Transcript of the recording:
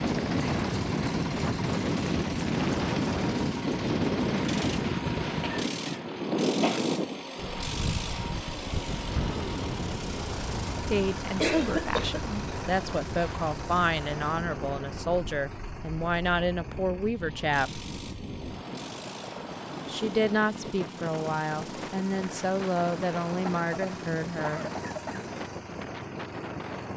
Shade, and sober fashion. That's what folk call fine and honorable in a soldier, and why not in a poor weaver chap?" She did not speak for a while, and then so low that only Margaret heard her.